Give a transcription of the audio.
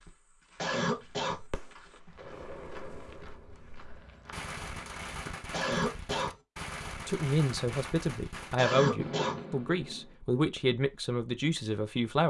Took me in so hospitably, I have owed you, for Greece, with which he had mixed some of the juices of a few flowers.